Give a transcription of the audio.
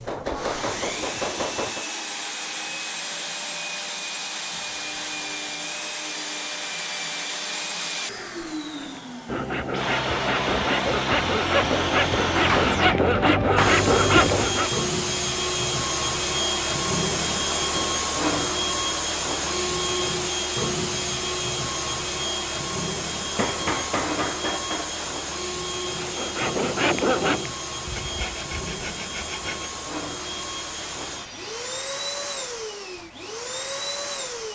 (no speech)